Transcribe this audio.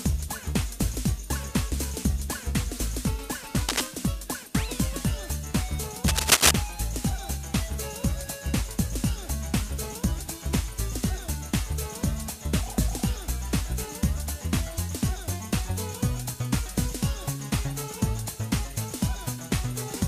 (no speech)